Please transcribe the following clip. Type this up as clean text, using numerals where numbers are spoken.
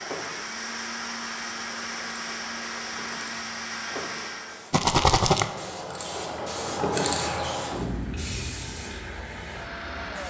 (no speech)